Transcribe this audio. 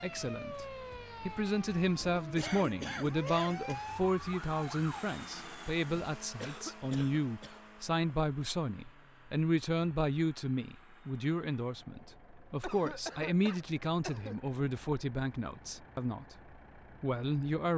Excellent. He presented himself this morning with a bond of 40,000 francs, payable at sight on you, signed by Busoni, and returned by you to me, with your endorsement. Of course, I immediately counted him over the 40 banknotes. Have not. Well, you are